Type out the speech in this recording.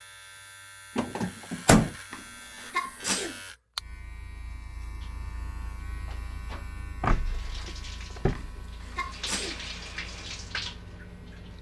(no speech)